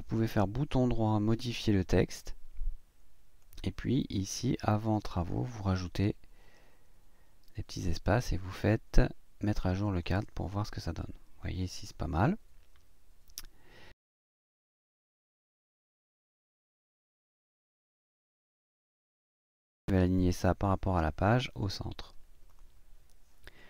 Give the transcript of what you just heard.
vous pouvez faire bouton droit, modifier le texte. Et puis ici, avant travaux, vous rajoutez des petits espaces et vous faites mettre à jour le cadre pour voir ce que ça donne. Vous voyez ici, c'est pas mal. Je vais aligner ça par rapport à la page au centre.